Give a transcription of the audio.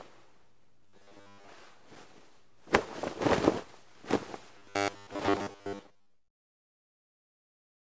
(no speech)